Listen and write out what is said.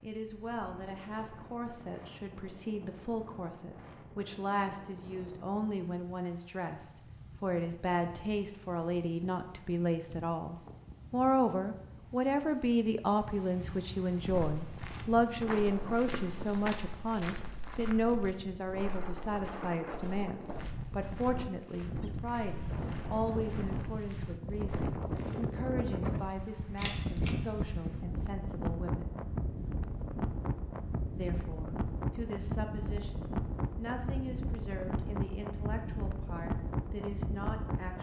It is well that a half corset should precede the full corset, which last is used only when one is dressed, for it is bad taste for a lady not to be laced at all. Moreover, whatever be the opulence which you enjoy, luxury encroaches so much upon it that no riches are able to satisfy its demands. But fortunately propriety, always in accordance with reason, encourages by this maxim social and sensible women. Therefore, to this supposition, nothing is preserved in the intellectual part that is not actually